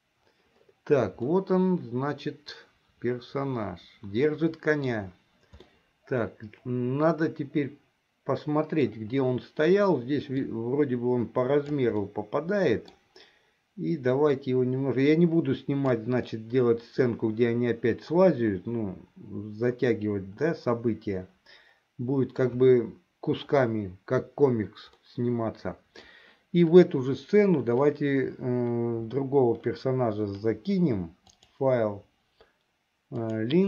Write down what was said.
Так, вот он, значит, персонаж. Держит коня. Так, надо теперь посмотреть, где он стоял. Здесь вроде бы он по размеру попадает. И давайте его немного... Я не буду снимать, значит, делать сценку, где они опять слазят. Ну, затягивать, да, события. Будет как бы кусками, как комикс сниматься. И в эту же сцену давайте другого персонажа закинем. Файл. Линк.